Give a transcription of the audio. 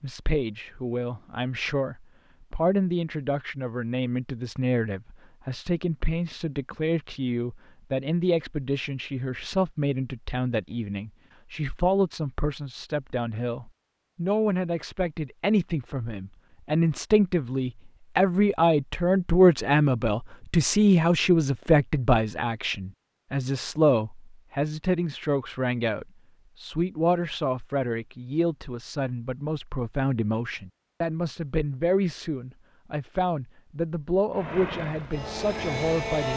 Miss Page, who will, I am sure, pardon the introduction of her name into this narrative, has taken pains to declare to you that in the expedition she herself made into town that evening, she followed some person's step downhill. No one had expected anything from him, and instinctively every eye turned towards Amabel to see how she was affected by his action. As the slow, hesitating strokes rang out, Sweetwater saw Frederick yield to a sudden but most profound emotion. That must have been very soon. I found that the blow of which I had been such a horrified